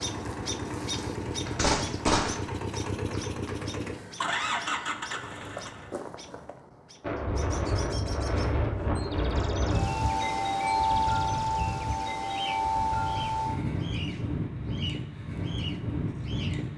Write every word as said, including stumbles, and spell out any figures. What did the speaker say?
(no speech)